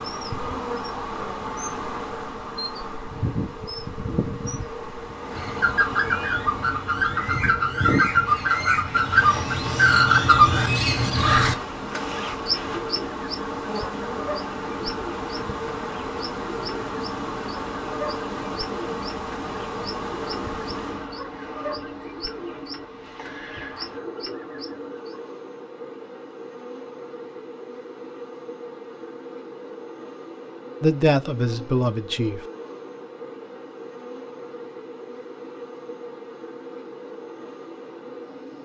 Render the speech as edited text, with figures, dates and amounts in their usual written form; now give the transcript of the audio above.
The death of his beloved chief.